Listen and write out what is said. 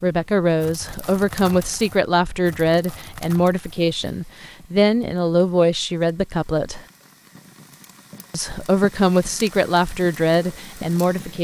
Rebecca rose, overcome with secret laughter, dread, and mortification. Then, in a low voice, she read the couplet. Overcome with secret laughter, dread, and mortification.